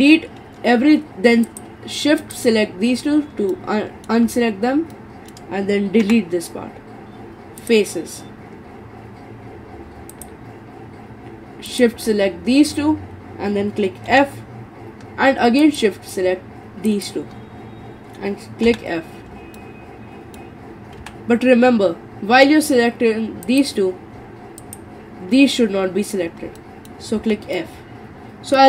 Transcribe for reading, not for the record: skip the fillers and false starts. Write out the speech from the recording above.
then shift select these two to unselect them, and then delete this part. Faces, shift select these two and then click F, and again shift select these two and click F. But remember, while you're selecting these two, these should not be selected, so click F. So